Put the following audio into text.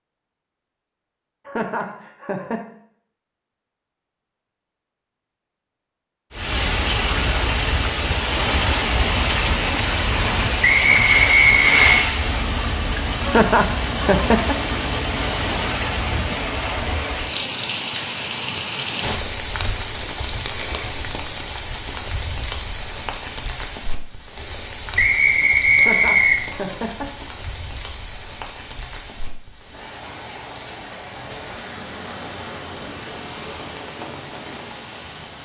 (no speech)